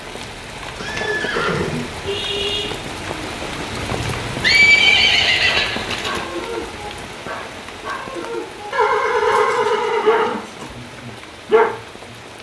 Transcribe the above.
(no speech)